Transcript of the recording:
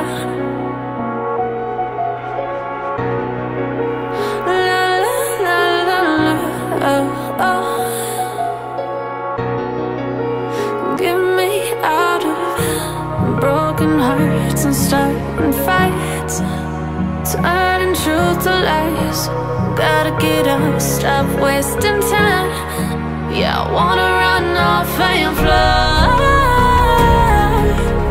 Broken hearts and starting fights, turning truth to lies. Gotta get up, stop wasting time. Yeah, I wanna run off and fly.